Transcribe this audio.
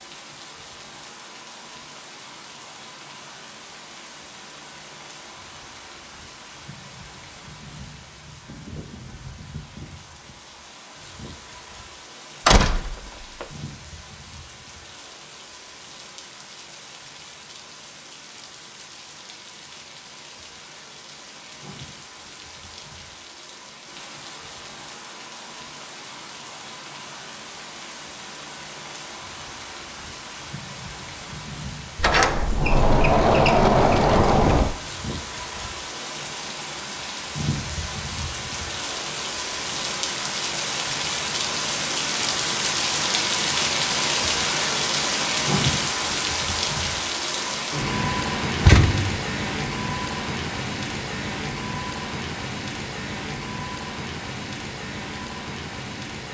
(no speech)